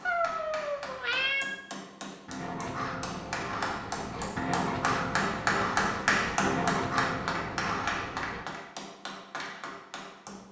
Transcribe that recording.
(no speech)